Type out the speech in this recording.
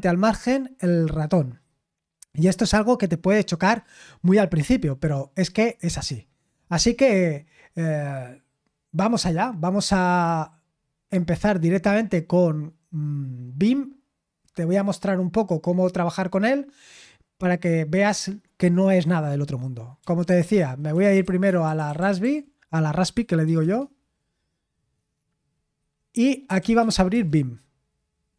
al margen el ratón. Y esto es algo que te puede chocar muy al principio, pero es que es así. Así que vamos allá, vamos a empezar directamente con BIM. Te voy a mostrar un poco cómo trabajar con él para que veas que no es nada del otro mundo. Como te decía, me voy a ir primero a la Raspi, que le digo yo. Y aquí vamos a abrir BIM.